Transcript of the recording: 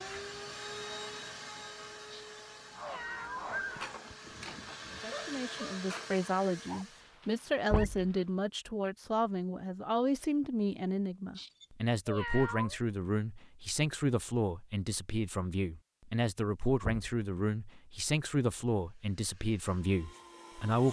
Definition of this phraseology. Mr. Ellison did much towards solving what has always seemed to me an enigma. And as the report rang through the room, he sank through the floor and disappeared from view. And as the report rang through the room, he sank through the floor and disappeared from view. And I will